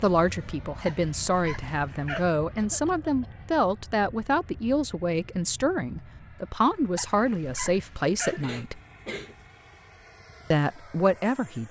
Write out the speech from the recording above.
The larger people had been sorry to have them go, and some of them felt that without the eels awake and stirring, the pond was hardly a safe place at night. That whatever he